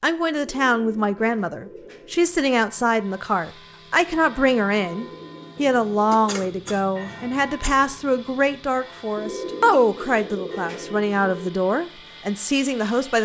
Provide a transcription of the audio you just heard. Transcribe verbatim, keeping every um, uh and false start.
I'm going to the town with my grandmother. She's sitting outside in the cart. I cannot bring her in." He had a long way to go, and had to pass through a great dark forest. "Oh!" cried Little Claus, running out of the door, and seizing the host by the